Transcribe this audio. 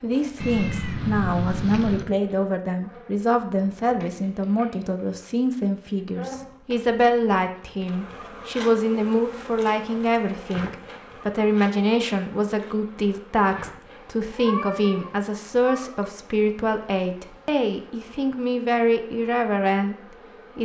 These things, now as memory played over them, resolved themselves into a multitude of scenes and figures. Isabel liked him. She was in the mood for liking everything, but her imagination was a good deal taxed to think of him as a source of spiritual aid. "Say, you think me very irreverent,"